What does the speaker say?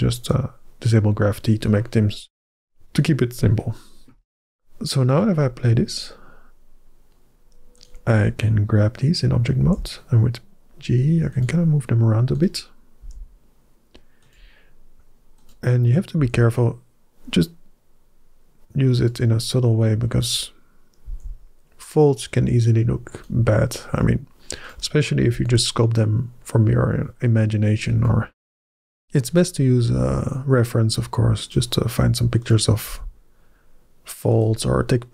just disable gravity to keep it simple. So now if I play this, I can grab these in object mode, and with G I can kind of move them around a bit. And you have to be careful, just use it in a subtle way, because folds can easily look bad. I mean, especially if you just sculpt them from your imagination, or it's best to use a reference, of course, just to find some pictures of folds, or take